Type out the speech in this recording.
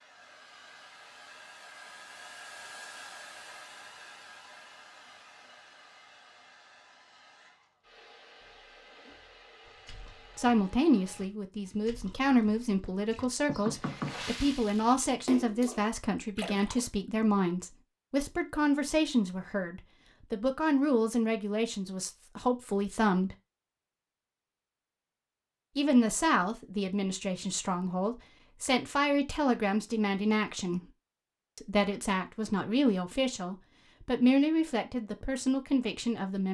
Simultaneously with these moves and counter-moves in political circles, the people in all sections of this vast country began to speak their minds. Whispered conversations were heard. The book on rules and regulations was hopefully thumbed. Even the South, the administration's stronghold, sent fiery telegrams demanding action. That its act was not really official, but merely reflected the personal conviction of the members